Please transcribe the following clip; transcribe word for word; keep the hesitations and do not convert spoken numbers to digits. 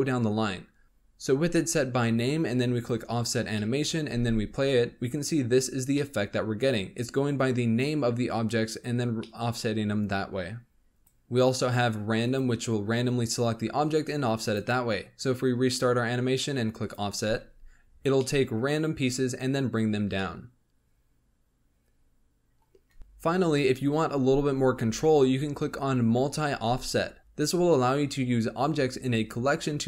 down the line. So with it set by name, and then we click offset animation, and then we play it, we can see this is the effect that we're getting. It's going by the name of the objects and then offsetting them that way. We also have random, which will randomly select the object and offset it that way. So if we restart our animation and click offset, it'll take random pieces and then bring them down. Finally, if you want a little bit more control, you can click on multi-offset. This will allow you to use objects in a collection to